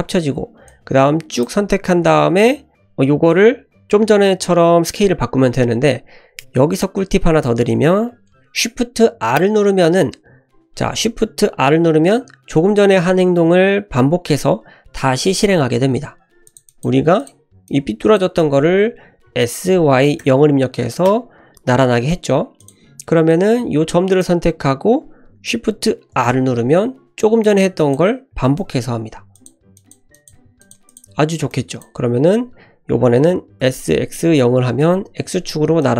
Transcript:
합쳐지고, 그 다음 쭉 선택한 다음에 요거를 좀 전에처럼 스케일을 바꾸면 되는데, 여기서 꿀팁 하나 더 드리면 Shift R을 누르면은, 자, Shift R을 누르면 조금 전에 한 행동을 반복해서 다시 실행하게 됩니다. 우리가 이 삐뚤어졌던 거를 SY0을 입력해서 나란하게 했죠. 그러면은 요 점들을 선택하고 Shift R을 누르면 조금 전에 했던 걸 반복해서 합니다. 아주 좋겠죠. 그러면은 요번에는 SX0을 하면 X축으로 나란하게